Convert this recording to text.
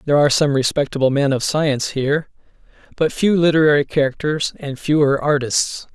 There are some respectable men of science here, but few literary characters and fewer artists.